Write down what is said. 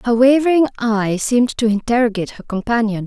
Her wavering eye seemed to interrogate her companion.